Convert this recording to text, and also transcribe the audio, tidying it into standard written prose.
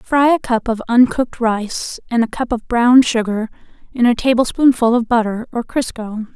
Fry a cup of uncooked rice and a cup of brown sugar in a tablespoonful of butter or Crisco.